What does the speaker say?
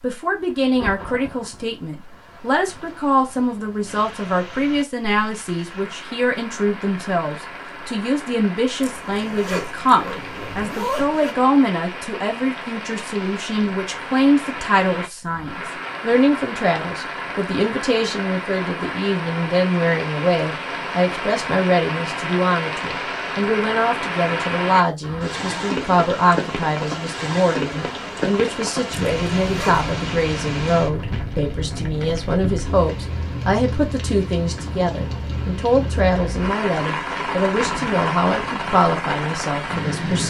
Before beginning our critical statement, let us recall some of the results of our previous analyses which here intrude themselves, to use the ambitious language of Kant, as the prolegomena to every future solution which claims the title of science. Learning from travels, that the invitation referred to the evening then wearing away, I expressed my readiness to do honor to it, and we went off together to the lodging which Mr. Micawber occupied as Mr. Mortimer, and which was situated near the top of the Gray's Inn Road. Papers to me as one of his hopes, I had put the two things together, and told Traddles in my letter that I wished to know how I could qualify myself for this pursuit.